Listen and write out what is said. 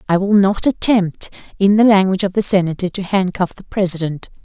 I will not attempt, in the language of the Senator, to handcuff the President.